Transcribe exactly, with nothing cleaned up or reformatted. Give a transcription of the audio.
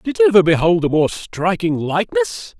Did you ever behold a more striking likeness?